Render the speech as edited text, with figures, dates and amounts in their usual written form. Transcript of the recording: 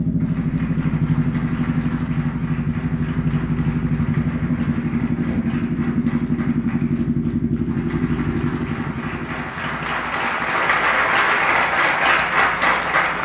(no speech)